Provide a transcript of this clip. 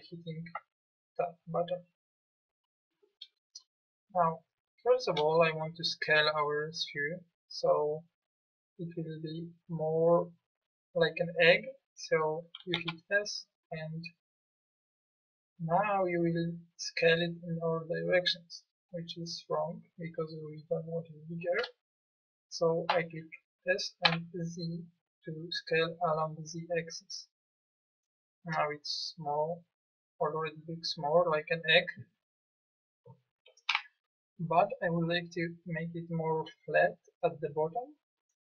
heating button. Now, first of all, I want to scale our sphere so it will be more like an egg. So you hit S, and now you will scale it in all directions, which is wrong because we don't want it bigger. So I click S and Z to scale along the Z axis. Now it's small, already looks more like an egg, but I would like to make it more flat at the bottom.